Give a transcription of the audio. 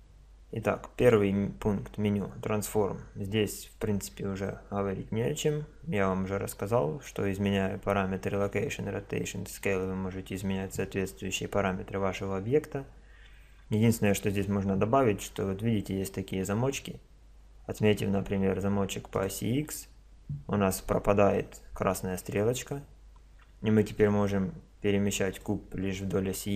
Итак, первый пункт меню Transform. Здесь, в принципе, уже говорить не о чем. Я вам уже рассказал, что изменяя параметры Location, Rotation, Scale, вы можете изменять соответствующие параметры вашего объекта. Единственное, что здесь можно добавить, что вот видите, есть такие замочки. Отметив, например, замочек по оси X, у нас пропадает красная стрелочка. И мы теперь можем перемещать куб лишь вдоль оси